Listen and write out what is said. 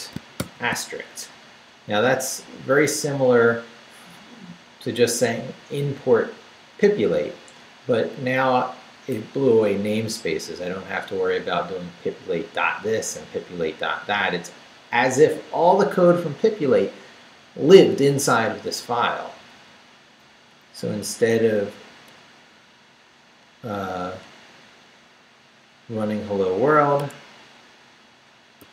asterisk. Now that's very similar to just saying import pipulate, but now it blew away namespaces. I don't have to worry about doing pipulate.this and pipulate.that. It's as if all the code from pipulate lived inside of this file. So instead of running hello world,